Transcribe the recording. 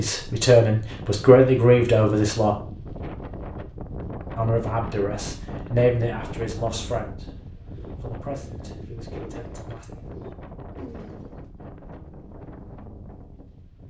returning, was greatly grieved over this loss. In honour of Abderus, naming it after his lost friend. For the present, he was content to laugh.